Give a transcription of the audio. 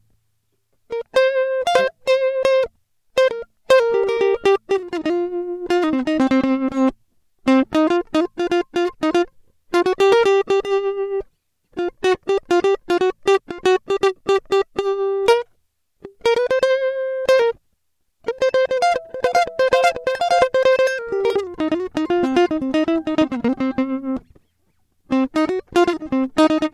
(no speech)